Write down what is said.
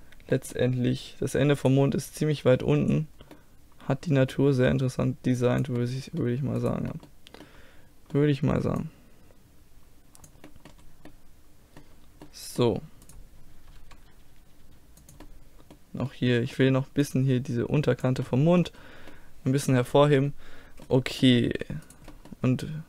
letztendlich, das Ende vom Mond ist ziemlich weit unten. Hat die Natur sehr interessant designt, würde ich mal sagen. Ja. Würde ich mal sagen. So. Noch hier, ich will noch ein bisschen hier diese Unterkante vom Mond ein bisschen hervorheben. Okay. Und